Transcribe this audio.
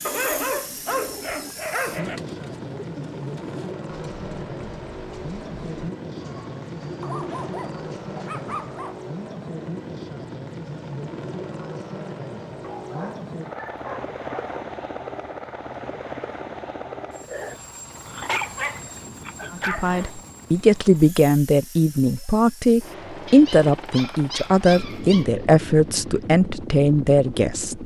Immediately began their evening party, interrupting each other in their efforts to entertain their guests.